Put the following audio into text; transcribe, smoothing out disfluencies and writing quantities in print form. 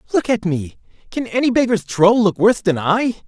Look at me. Can any beggar's troll look worse than I?